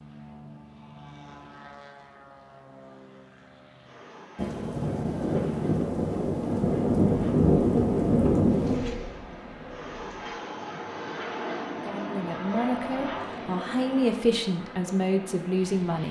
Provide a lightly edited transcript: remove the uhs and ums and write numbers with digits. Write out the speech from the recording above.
Gambling at Monaco are highly efficient as modes of losing money.